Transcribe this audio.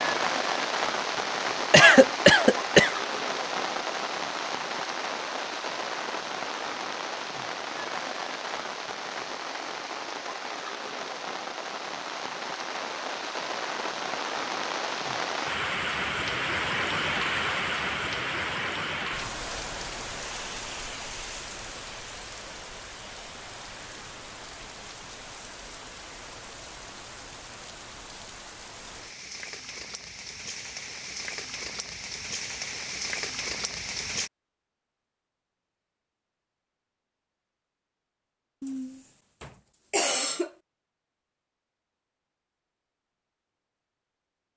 (no speech)